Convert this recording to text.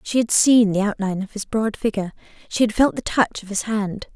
She had seen the outline of his broad figure. She had felt the touch of his hand.